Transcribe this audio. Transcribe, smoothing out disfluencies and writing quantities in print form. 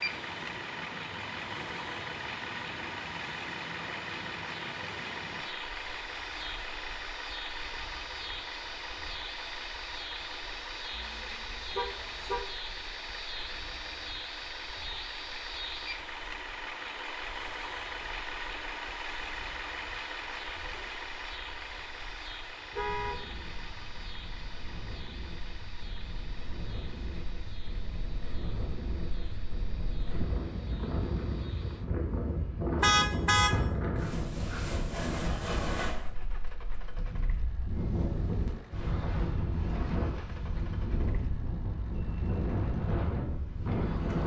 (no speech)